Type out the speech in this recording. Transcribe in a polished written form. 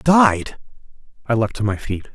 died. I leapt to my feet.